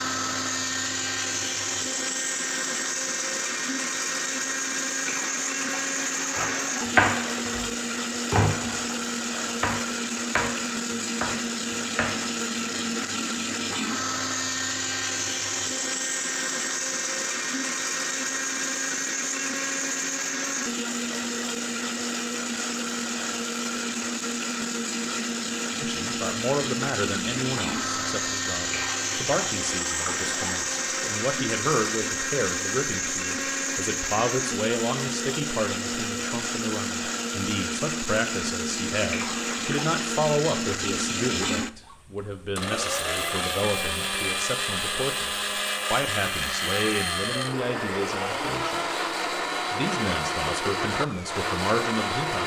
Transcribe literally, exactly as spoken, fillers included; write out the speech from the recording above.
More of the matter than anyone else, except his daughter. The barking season had just commenced, and what he had heard was the tear of the ribbon tree as it plowed its way along the sticky parting between the trunk and the rind. Indeed, such practice as he had, he did not follow up with the assiduity that would have been necessary for developing it to exceptional proportions. Quiet happiness lay in limiting the ideas and aspirations. These men's thoughts were conterminous with the margin of the